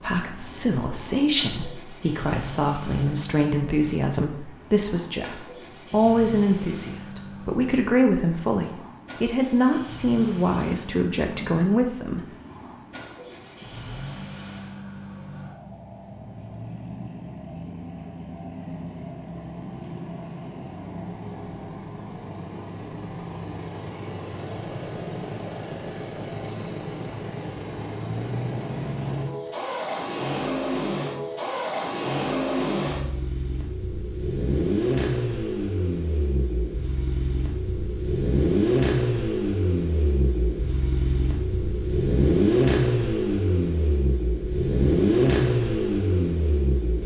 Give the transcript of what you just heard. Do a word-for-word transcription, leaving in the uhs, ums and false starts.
"Civilization!" he cried softly, in restrained enthusiasm. This was Jeff, always an enthusiast, but we could agree with him fully. It had not seemed wise to object to going with them.